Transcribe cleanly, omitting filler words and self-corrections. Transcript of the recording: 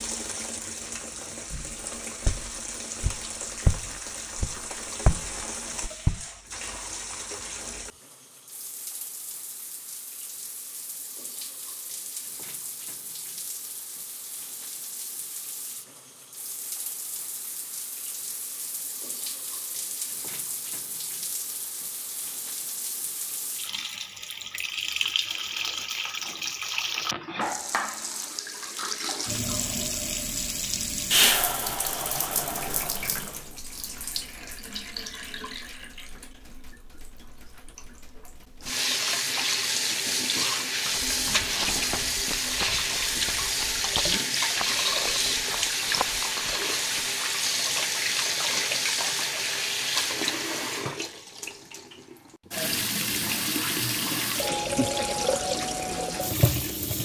(no speech)